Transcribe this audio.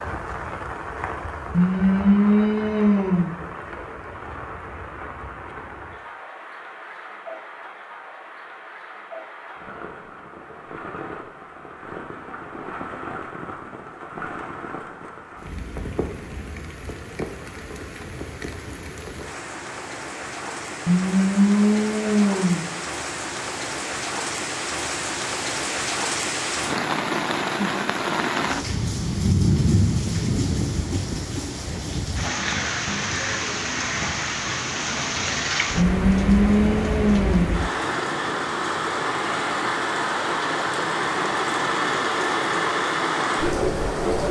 (no speech)